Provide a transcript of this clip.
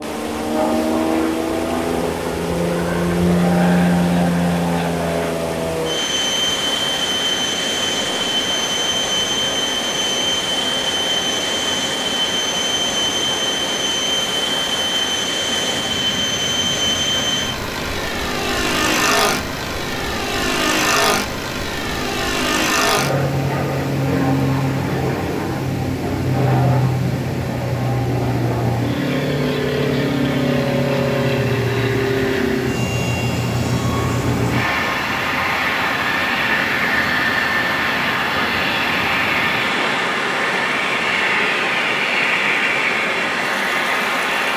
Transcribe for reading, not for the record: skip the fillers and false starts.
(no speech)